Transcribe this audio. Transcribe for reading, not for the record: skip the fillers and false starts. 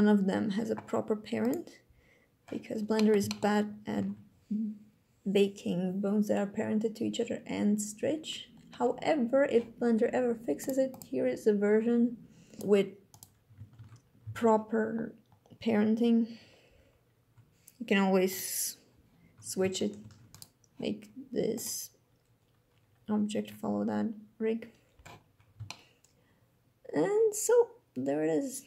none of them has a proper parent, because Blender is bad at baking bones that are parented to each other and stretch. However, if Blender ever fixes it, here is a version with proper parenting. You can always switch it, make this object follow that rig. And so there it is.